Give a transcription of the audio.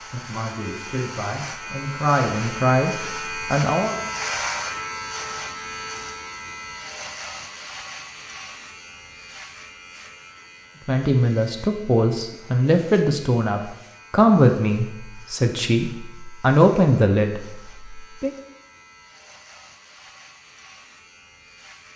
Mother stood by and cried, and all. Twenty Millers took poles and lifted the stone up. "Come with me," said she, and opened the lid.